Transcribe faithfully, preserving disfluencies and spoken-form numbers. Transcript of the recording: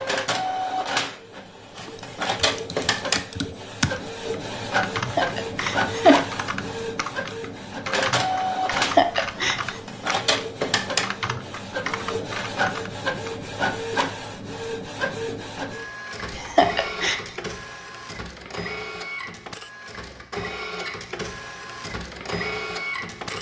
(no speech)